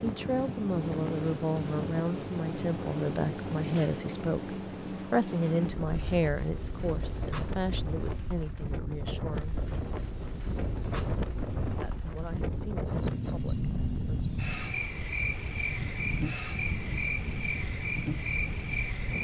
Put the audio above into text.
He trailed the muzzle of the revolver around from my temple and the back of my head as he spoke, pressing it into my hair in its course in a fashion that was anything but reassuring. That, from what I had seen of him in public, was